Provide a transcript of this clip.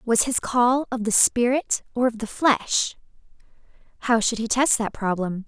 Was his call of the spirit or of the flesh? How should he test that problem?